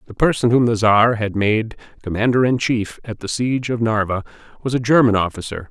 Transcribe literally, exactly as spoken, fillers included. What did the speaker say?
The person whom the Tsar had made commander-in-chief at the siege of Narva was a German officer